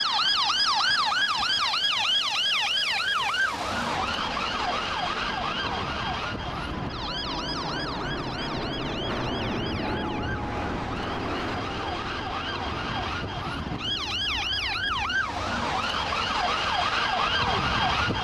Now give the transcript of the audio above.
(no speech)